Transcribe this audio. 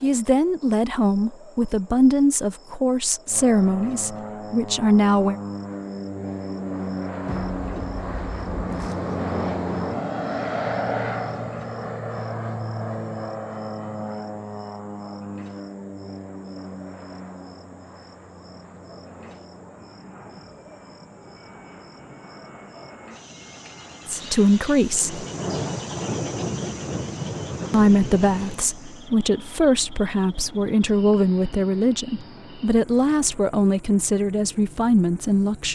He is then led home with abundance of coarse ceremonies, which are now where. To increase. I'm at the baths, which at first perhaps were interwoven with their religion, but at last were only considered as refinements and luxury.